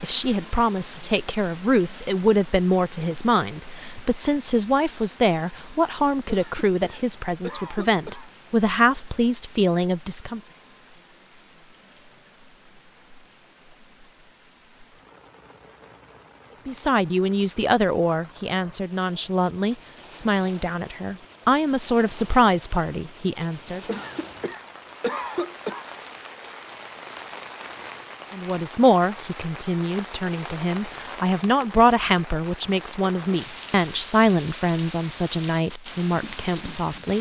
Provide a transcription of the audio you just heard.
If she had promised to take care of Ruth, it would have been more to his mind. But since his wife was there, what harm could accrue that his presence would prevent? With a half-pleased feeling of discomfort, "Beside you and use the other oar," he answered nonchalantly, smiling down at her. "I am a sort of surprise party," he answered. "And what is more," he continued, turning to him, "I have not brought a hamper, which makes one of me." "Blanche silent, friends, on such a night," remarked Kemp softly.